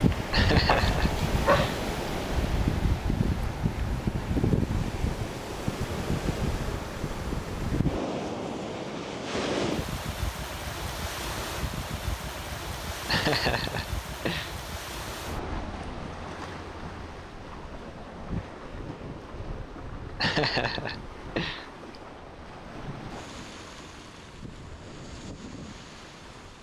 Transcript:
(no speech)